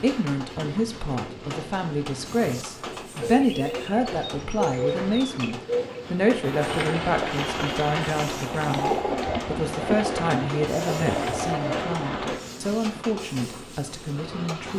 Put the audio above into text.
Ignorant on his part of the family disgrace, Benedek heard that reply with amazement. The notary left the room backwards and bowing down to the ground. It was the first time he had ever met a senior client so unfortunate as to commit an intrusion.